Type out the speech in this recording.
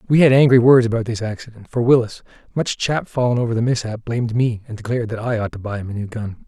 We had angry words about this accident, for Willis, much chap fallen over the mishap, blamed me and declared that I ought to buy him a new gun.